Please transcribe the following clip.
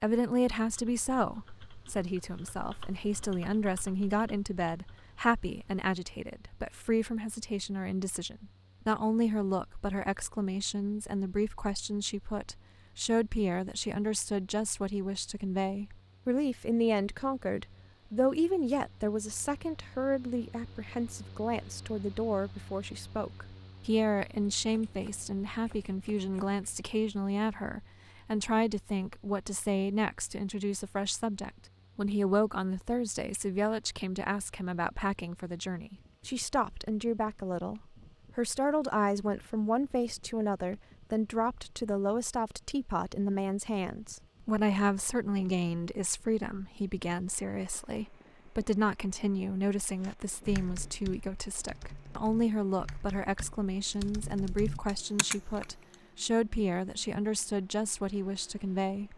Evidently it has to be so, said he to himself, and hastily undressing he got into bed, happy and agitated, but free from hesitation or indecision. Not only her look, but her exclamations and the brief questions she put showed Pierre that she understood just what he wished to convey. Relief in the end conquered, though even yet there was a second hurriedly apprehensive glance toward the door before she spoke. Pierre, in shamefaced and happy confusion, glanced occasionally at her, and tried to think what to say next to introduce a fresh subject. When he awoke on the Thursday, Savélich came to ask him about packing for the journey. She stopped and drew back a little. Her startled eyes went from one face to another, then dropped to the Lowestoft teapot in the man's hands. "What I have certainly gained is freedom," he began seriously, but did not continue, noticing that this theme was too egotistic. Only her look, but her exclamations and the brief questions she put showed Pierre that she understood just what he wished to convey.